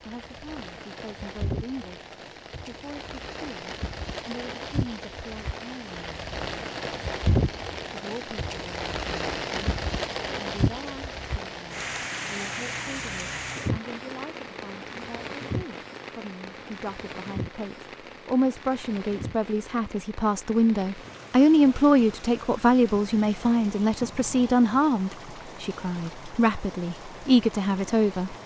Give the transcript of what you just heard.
I suppose he spoke in very good English. His voice was clear, and there was a tinge of polite irony. Of all people were and these are, and he talked freely, and been delighted to find comparative peace. Suddenly, he darted behind the coat, almost brushing against Beverley's hat as he passed the window. "I only implore you to take what valuables you may find and let us proceed unharmed," she cried, rapidly, eager to have it over.